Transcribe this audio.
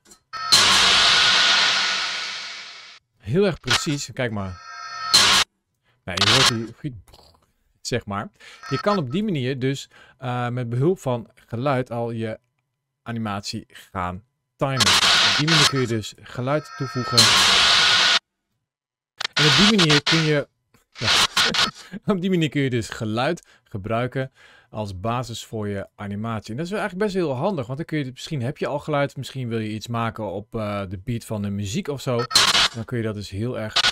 Heel erg precies. Kijk maar. Nou, je hoort die... Zeg maar. Je kan op die manier dus met behulp van geluid al je animatie gaan timen. Op die manier kun je dus geluid toevoegen. En op die manier kun je... op die manier kun je dus geluid gebruiken als basis voor je animatie. En dat is eigenlijk best heel handig, want dan kun je, misschien heb je al geluid, misschien wil je iets maken op de beat van de muziek of zo. Dan kun je dat dus heel erg